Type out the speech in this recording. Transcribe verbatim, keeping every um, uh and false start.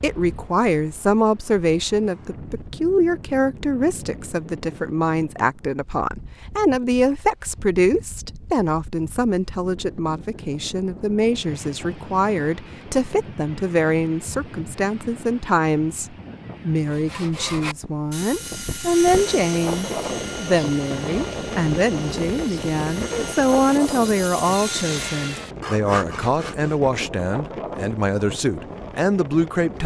It requires some observation of the peculiar characteristics of the different minds acted upon, and of the effects produced, and often some intelligent modification of the measures is required to fit them to varying circumstances and times. Mary can choose one, and then Jane, then Mary, and then Jane again, and so on until they are all chosen. They are a cot and a washstand, and my other suit, and the blue crepe